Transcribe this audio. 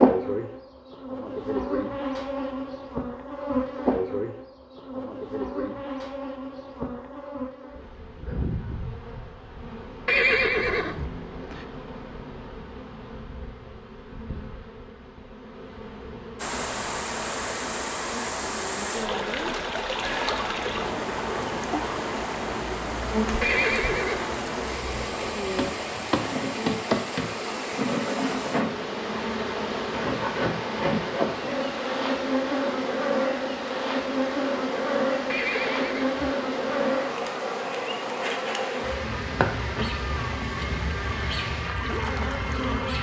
Sorry. Want the heavy cream. Sorry. Want the heavy cream.